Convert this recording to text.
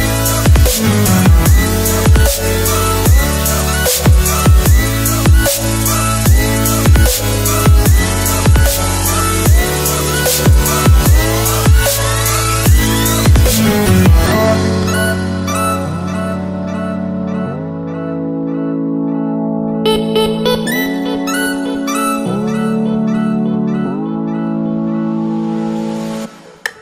(no speech)